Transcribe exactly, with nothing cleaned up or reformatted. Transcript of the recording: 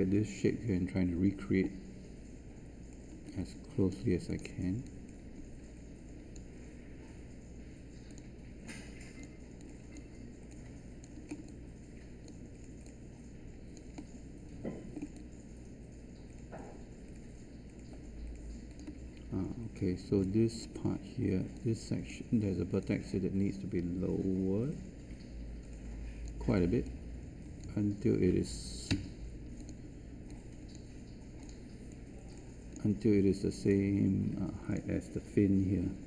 this shape here and trying to recreate as closely as I can. Okay, so this part here, this section, there's a vertex here that needs to be lowered quite a bit until it is until it is the same uh, height as the fin here.